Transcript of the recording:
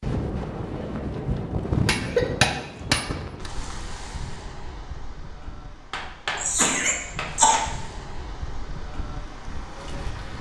(no speech)